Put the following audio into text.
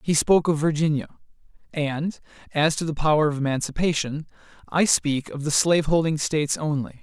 He spoke of Virginia. And, as to the power of emancipation, I speak of the slaveholding states only.